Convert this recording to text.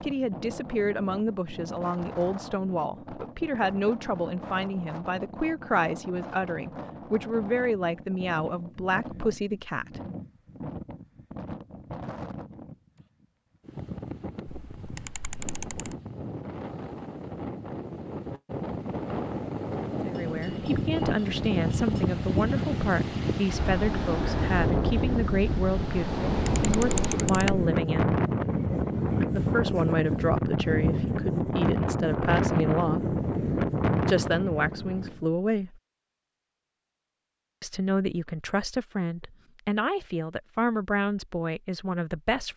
Kitty had disappeared among the bushes along the old stone wall, but Peter had no trouble in finding him by the queer cries he was uttering, which were very like the meow of Black Pussy the cat. Everywhere, he began to understand something of the wonderful part these feathered folks have in keeping the great world beautiful and worth while living in. The first one might have dropped the cherry if he couldn't eat it instead of passing it along. Just then the waxwings flew away. To know that you can trust a friend, and I feel that Farmer Brown's boy is one of the best